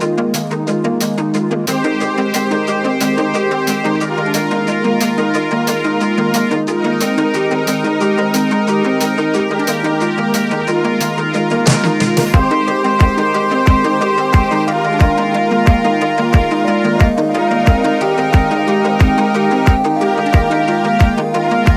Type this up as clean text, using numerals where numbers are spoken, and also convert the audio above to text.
(no speech)